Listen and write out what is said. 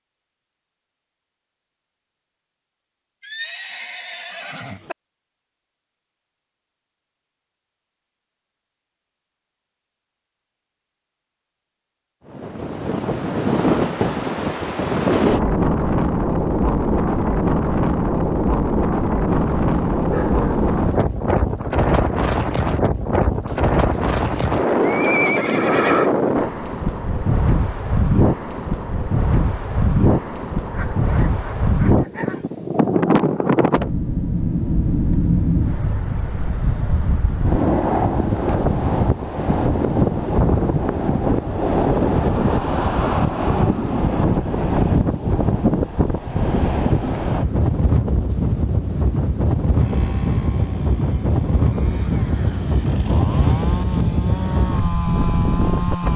(no speech)